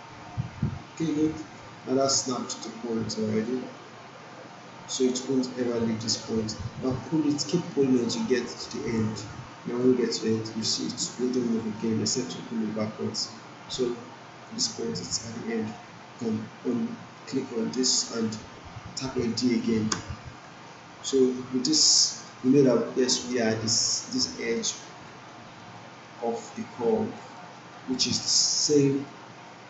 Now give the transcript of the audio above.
Okay, good. And that's snapped the point already. So it won't ever leave this point. Now pull it, keep pulling it to get to the end. Now when you get to it, you see it wouldn't move again except to pull it backwards. So this point is at the end. Click on this and tap a D again. So with this, we know that yes, we are this edge of the curve, which is the same